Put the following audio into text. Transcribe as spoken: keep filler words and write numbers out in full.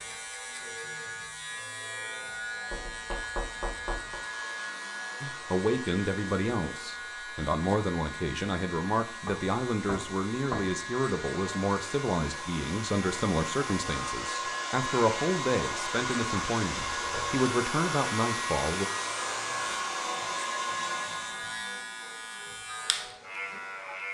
awakened everybody else, and on more than one occasion I had remarked that the islanders were nearly as irritable as more civilized beings under similar circumstances. After a whole day spent in this employment, he would return about nightfall with